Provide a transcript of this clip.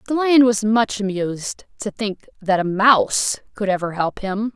The lion was much amused to think that a mouse could ever help him.